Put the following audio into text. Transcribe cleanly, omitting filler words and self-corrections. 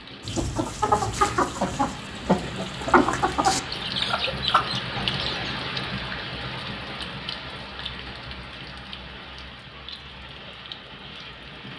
(no speech)